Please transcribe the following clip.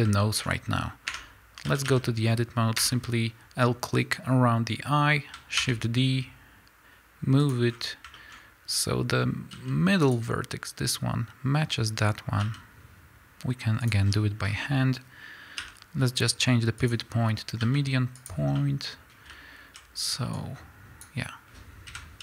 the nose right now. Let's go to the edit mode, simply L-click around the eye, Shift D, move it so the middle vertex, this one, matches that one. We can again do it by hand. Let's just change the pivot point to the median point. So yeah,